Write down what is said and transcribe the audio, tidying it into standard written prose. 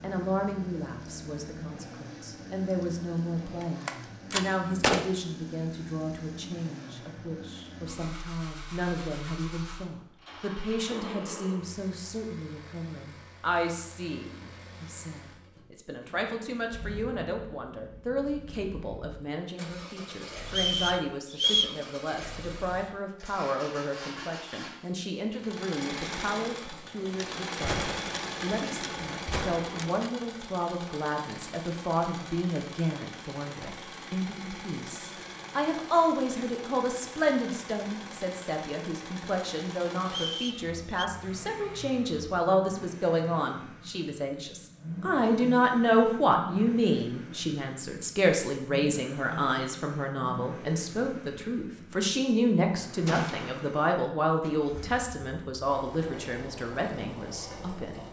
An alarming relapse was the consequence, and there was no more play; for now his condition began to draw to a change of which, for some time, none of them had even thought. The patient had seemed so certainly recovering. "I see," he said. "It's been a trifle too much for you, and I don't wonder." Thoroughly capable of managing her features, her anxiety was sufficient nevertheless to deprive her of power over her complexion, and she entered the room with the pallor peculiar to the child. Letty's heart felt one little throb of gladness at the thought of being again at Thornwick, and in peace. "I have always heard it called a splendid stone," said Sepia, whose complexion, though not her features, passed through several changes while all this was going on. She was anxious. "I do not know what you mean," she answered, scarcely raising her eyes from her novel, and spoke the truth, for she knew next to nothing of the Bible, while the Old Testament was all the literature Mr. Redmain was "up in."